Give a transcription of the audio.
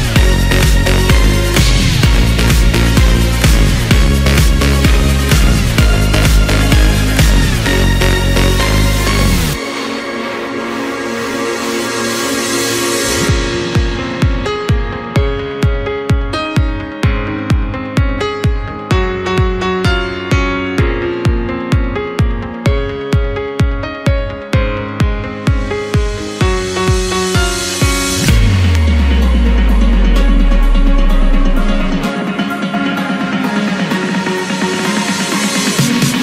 (no speech)